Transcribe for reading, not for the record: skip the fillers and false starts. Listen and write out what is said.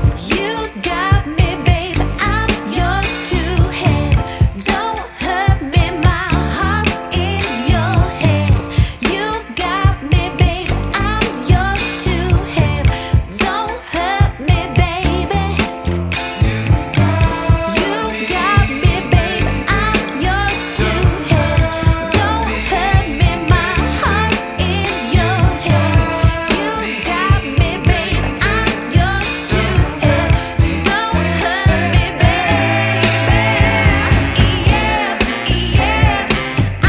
(no speech)